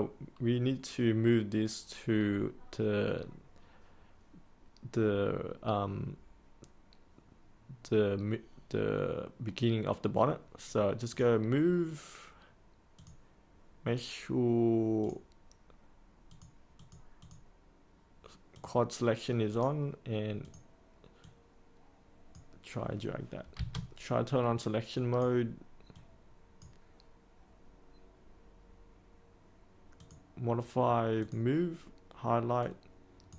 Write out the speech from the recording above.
we need to move this to the beginning of the bonnet. So just go move, make sure quad selection is on, and try drag that. Try turn on selection mode. Modify, move, highlight,